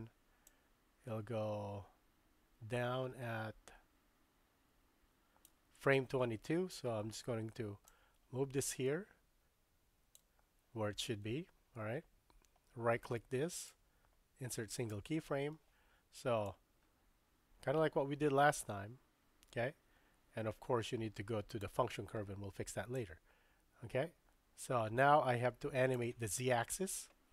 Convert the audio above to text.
it'll go down at frame 22. So I'm just going to move this here where it should be. All right, right click this, insert single keyframe. So kind of like what we did last time. Okay, and of course you need to go to the function curve, and we'll fix that later. Okay, so now I have to animate the z-axis